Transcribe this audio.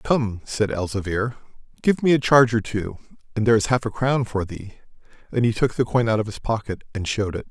"Come," said Elzevir, "give me a charge or two, and there is half a crown for thee." Then he took the coin out of his pocket and showed it.